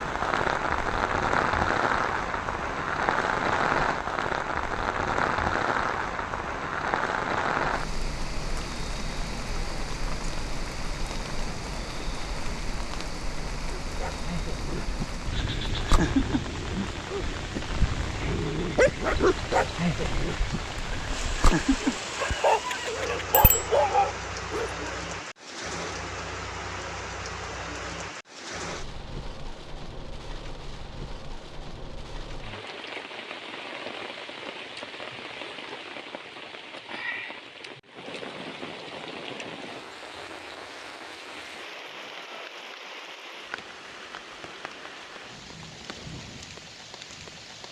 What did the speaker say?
(no speech)